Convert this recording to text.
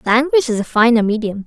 The Angrish is a finer medium.